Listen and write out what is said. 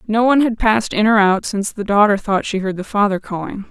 No one had passed in or out since the daughter thought she heard the father calling.